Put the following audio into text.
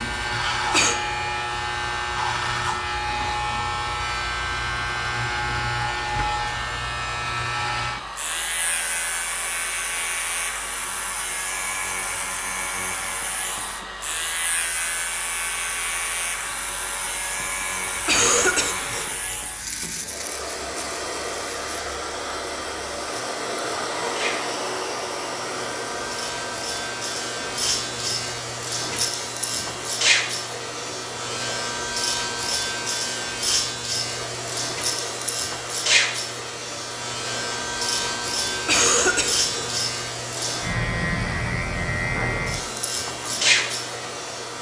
(no speech)